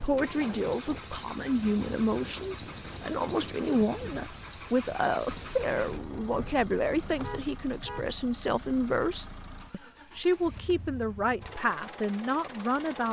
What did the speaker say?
Poetry deals with common human emotions, and almost anyone with a fair vocabulary thinks that he can express himself in verse. She will keep in the right path and not run about